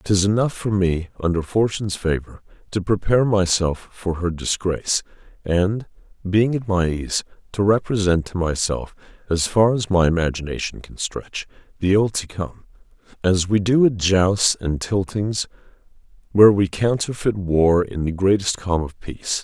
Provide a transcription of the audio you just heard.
'Tis enough for me, under fortune's favor, to prepare myself for her disgrace, and, being at my ease, to represent to myself, as far as my imagination can stretch, the ill to come, as we do at jousts and tiltings, where we counterfeit war in the greatest calm of peace.